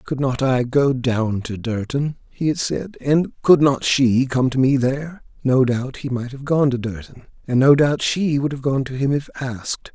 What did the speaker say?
"Could not I go down to Durton?" he had said, "and could not she come to me there?" No doubt he might have gone to Durton, and no doubt she would have gone to him if asked.